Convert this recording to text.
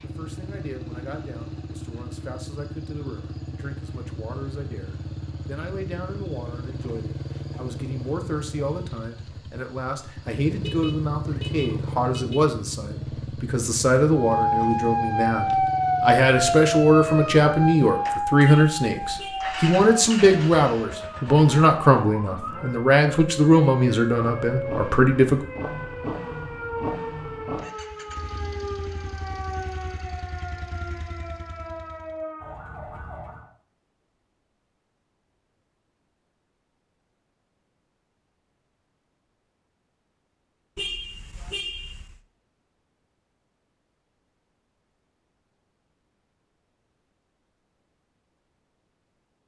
The first thing I did when I got down was to run as fast as I could to the river and drink as much water as I dared. Then I lay down in the water and enjoyed it. I was getting more thirsty all the time, and at last I hated to go to the mouth of the cave, hot as it was inside, because the sight of the water nearly drove me mad. I had a special order from a chap in New York for 300 snakes. He wanted some big rattlers. The bones are not crumbly enough, and the rags which the real mummies are done up in are pretty difficult.